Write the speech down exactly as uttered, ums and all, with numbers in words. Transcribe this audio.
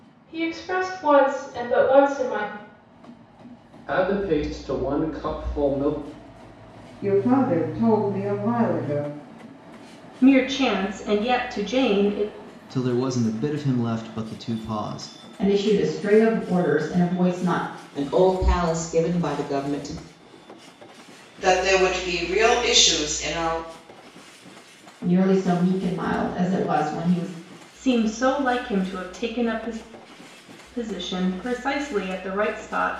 He expressed once, and but once in my... Add the paste to one cupful milk. Your father told me a while ago. Mere chance, and yet to Jane it... Till there wasn't a bit of him left but the two paws. And issued a string of orders in a voice not... An old palace given by the government to... That there would be real issues in our... Nearly so meek and mild as it was when he was... Seemed so like him to have taken up his position precisely at the right spot.